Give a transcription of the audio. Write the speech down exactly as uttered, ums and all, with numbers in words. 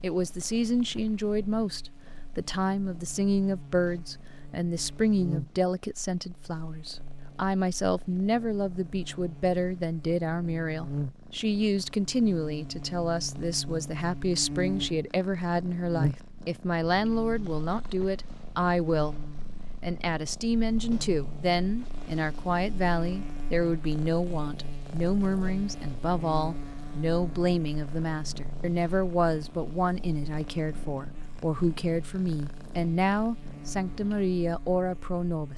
It was the season she enjoyed most, the time of the singing of birds and the springing of delicate scented flowers. I myself never loved the beechwood better than did our Muriel. She used continually to tell us this was the happiest spring she had ever had in her life. If my landlord will not do it, I will. And add a steam engine too. Then, in our quiet valley, there would be no want, no murmurings, and above all, no blaming of the master. There never was but one in it I cared for, or who cared for me. And now, Sancta Maria ora pro nobis.